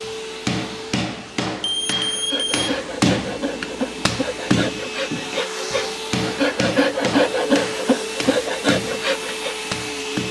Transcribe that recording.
(no speech)